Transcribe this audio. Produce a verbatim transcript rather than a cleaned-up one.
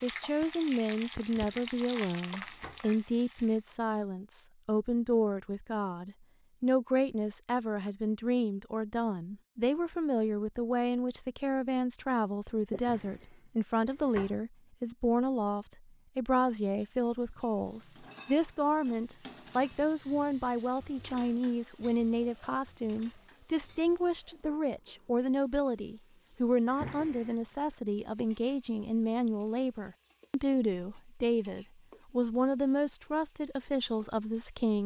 The chosen men could never be alone. In deep mid-silence, open-doored with God, no greatness ever had been dreamed or done. They were familiar with the way in which the caravans travel through the desert. In front of the leader is borne aloft a brazier filled with coals. This garment, like those worn by wealthy Chinese when in native costume, distinguished the rich or the nobility, who were not under the necessity of engaging in manual labor. Dudu, David, was one of the most trusted officials of this king.